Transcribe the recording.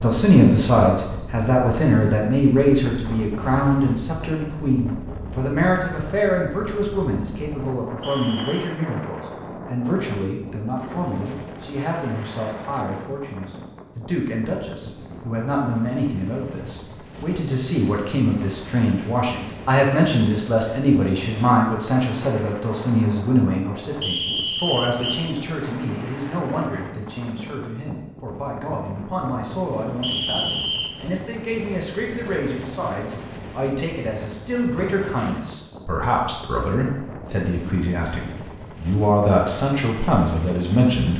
Dulcinea, besides, has that within her that may raise her to be a crowned and sceptred queen, for the merit of a fair and virtuous woman is capable of performing greater miracles, and virtually, though not formally, she has in herself higher fortunes. The Duke and Duchess, who had not known anything about this, waited to see what came of this strange washing. I have mentioned this lest anybody should mind what Sancho said about Dulcinea's winnowing or sifting, for as they changed her to me, it is no wonder if they changed her to him, for by God, and upon my soul I won't take that, and if they gave me a scrape of the razor besides, I'd take it as a still greater kindness. Perhaps, brother, said the ecclesiastic, you are that Sancho Panza that is mentioned